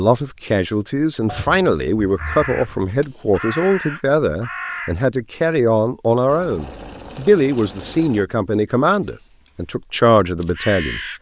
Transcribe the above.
a lot of casualties, and finally we were cut off from headquarters altogether and had to carry on our own. Billy was the senior company commander and took charge of the battalion.